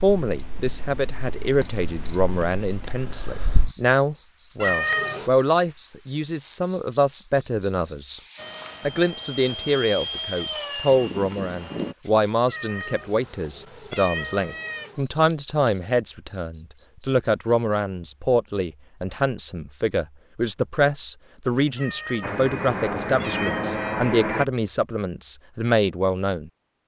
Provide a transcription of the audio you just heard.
Formerly, this habit had irritated Romran intensely. Now, well, life uses some of us better than others. A glimpse of the interior of the coat told Romran why Marsden kept waiters at arm's length. From time to time heads returned to look at Romran's portly and handsome figure, which the press, the Regent Street photographic establishments, and the Academy supplements had made well known.